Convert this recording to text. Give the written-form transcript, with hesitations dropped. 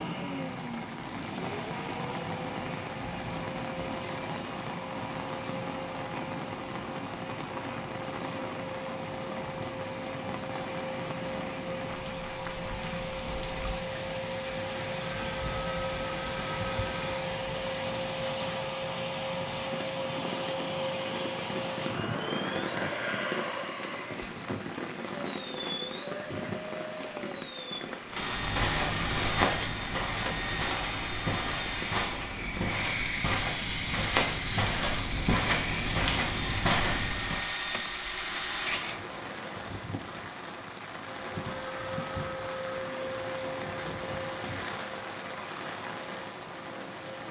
Mm.